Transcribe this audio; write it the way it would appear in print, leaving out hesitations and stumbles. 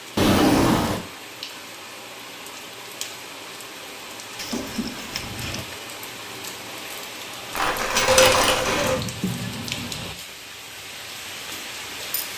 (no speech)